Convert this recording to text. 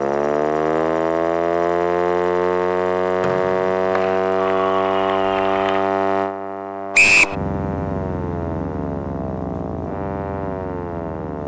(no speech)